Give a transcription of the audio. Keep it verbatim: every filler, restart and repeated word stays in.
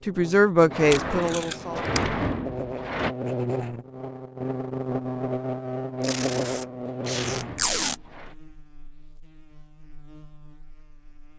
To preserve bouquets, put a little salt.